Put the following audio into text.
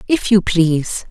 if you please.